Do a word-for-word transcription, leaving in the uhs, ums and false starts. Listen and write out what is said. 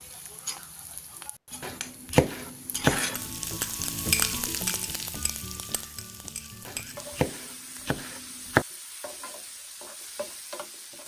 (no speech)